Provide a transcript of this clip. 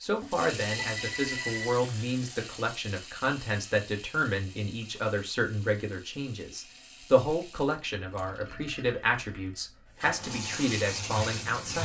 So far, then, as the physical world means the collection of contents that determine in each other certain regular changes, the whole collection of our appreciative attributes has to be treated as falling outside